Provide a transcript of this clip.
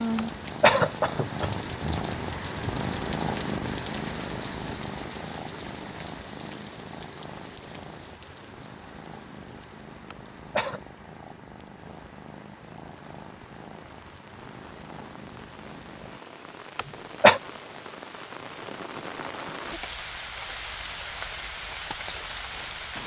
(no speech)